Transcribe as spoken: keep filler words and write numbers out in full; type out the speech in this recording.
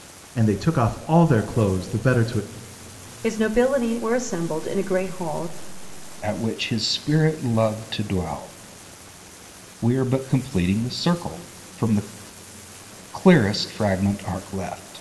And they took off all their clothes, the better to... His nobility were assembled in a great hall, at which his spirit loved to dwell. We are but completing the circle from the clearest fragment arc left.